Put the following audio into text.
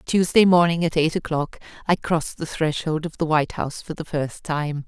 Tuesday morning at 8 o'clock, I crossed the threshold of the White House for the first time.